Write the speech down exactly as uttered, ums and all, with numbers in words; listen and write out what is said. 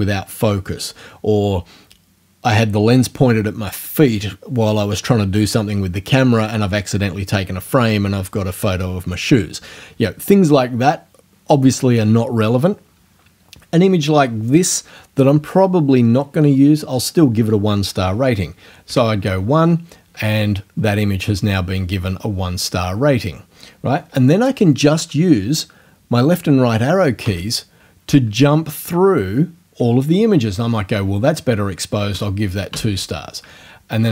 without focus, or I had the lens pointed at my feet while I was trying to do something with the camera and I've accidentally taken a frame and I've got a photo of my shoes. You know, things like that obviously are not relevant. An image like this that I'm probably not going to use, I'll still give it a one star rating. So I'd go one, and that image has now been given a one star rating, right? And then I can just use my left and right arrow keys to jump through all of the images. I might go, well, that's better exposed, I'll give that two stars. And then